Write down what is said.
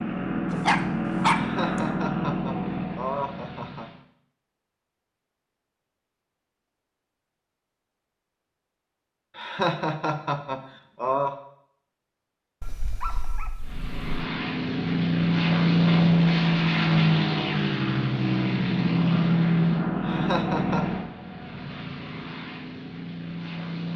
(no speech)